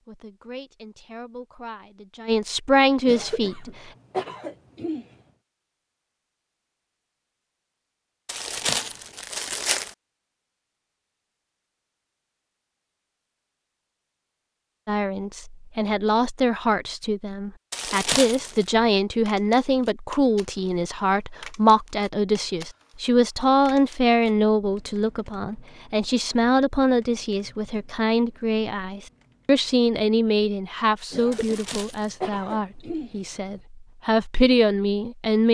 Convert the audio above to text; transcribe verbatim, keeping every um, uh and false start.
With a great and terrible cry, the giant sprang to his feet. Sirens, and had lost their hearts to them. At this, the giant, who had nothing but cruelty in his heart, mocked at Odysseus. She was tall and fair and noble to look upon, and she smiled upon Odysseus with her kind grey eyes. "Never seen any maiden half so beautiful as thou art," he said. "Have pity on me, and make